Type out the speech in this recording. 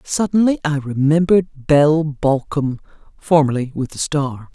Suddenly I remembered Bell Balcombe, formerly with the Star.